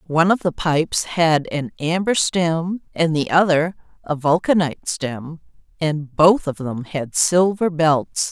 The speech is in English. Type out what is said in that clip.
One of the pipes had an amber stem and the other a vulcanite stem, and both of them had silver belts.